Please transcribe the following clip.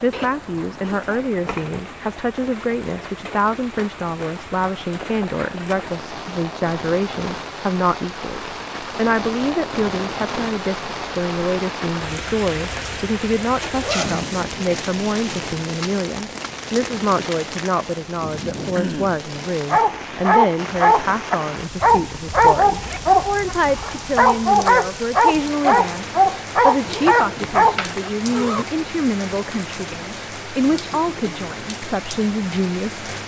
Miss Matthews, in her earlier scenes, has touches of greatness which 1,000 French novelists lavishing candor and reckless of exaggeration have not equaled, and I believe that Fielding kept her at a distance during the later scenes of the story because he did not trust himself not to make her more interesting than Amelia. Mrs. Mountjoy could not but acknowledge that Florence was in the room, and then Harry passed on in pursuit of his story. Florentine's cotillions in New York were occasionally danced, but the chief occupation of the evening was the interminable country dance, in which all could join, exceptions of genius.